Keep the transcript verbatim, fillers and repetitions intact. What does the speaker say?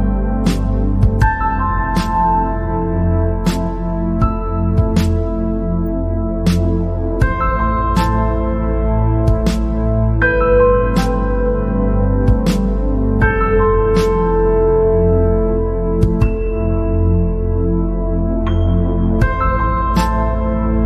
(no speech)